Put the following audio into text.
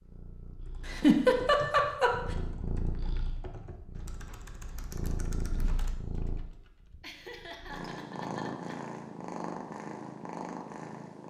(no speech)